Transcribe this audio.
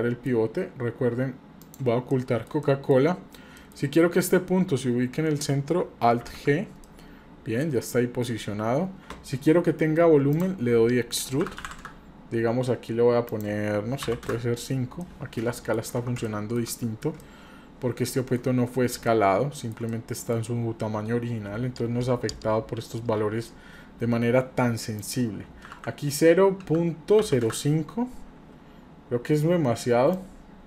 el pivote. Recuerden, voy a ocultar Coca-Cola. Si quiero que este punto se ubique en el centro, Alt G. Bien, ya está ahí posicionado. Si quiero que tenga volumen, le doy Extrude. Digamos, aquí le voy a poner, no sé, puede ser 5. Aquí la escala está funcionando distinto porque este objeto no fue escalado, simplemente está en su tamaño original, entonces no es afectado por estos valores de manera tan sensible. Aquí 0.05, creo que es demasiado.